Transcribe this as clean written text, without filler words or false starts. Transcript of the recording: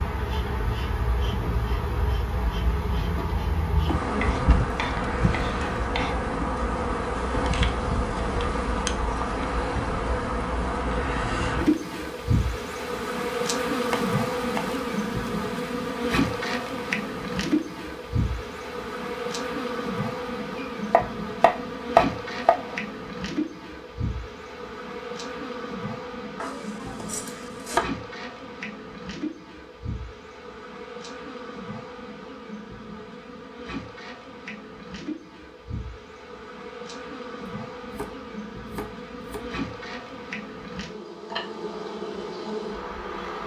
(no speech)